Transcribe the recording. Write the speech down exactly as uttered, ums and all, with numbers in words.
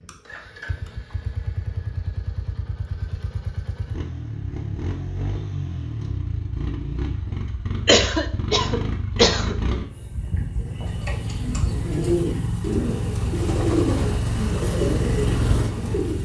(no speech)